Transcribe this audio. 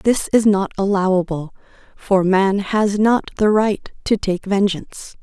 This is not allowable, for man has not the right to take vengeance.